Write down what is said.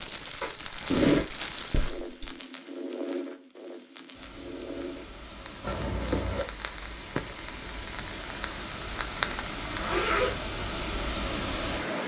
(no speech)